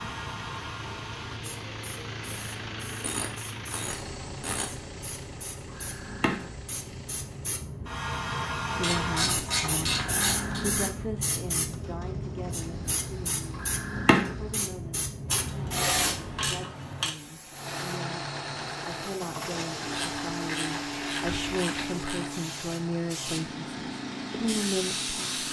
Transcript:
We breakfast and dine together for the moment. I cannot go into society. I shrink from persons who are mere acquaintances.